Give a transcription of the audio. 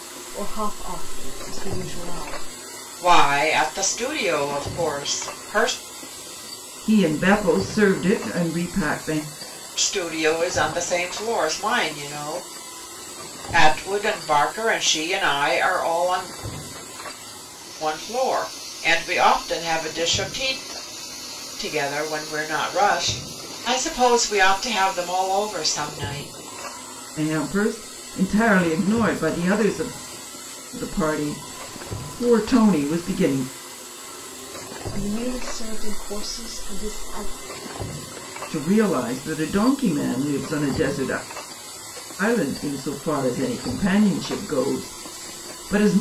or half off as the usual hour? Why, at the studio, of course. He and Beppo served it and repacked them. Studio is on the same floor as mine, you know. Atwood and Barker and she and I are all on one floor, and we often have a dish of tea together when we're not rushed. I suppose we ought to have them all over some night. The Empress, entirely ignored by the others of the party. Poor Tony was beginning. The meal served in courses and this to realize that a donkey man lives on a desert island insofar as any companionship goes, but as